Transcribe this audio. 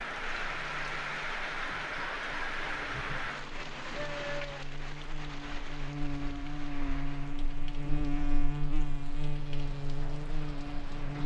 (no speech)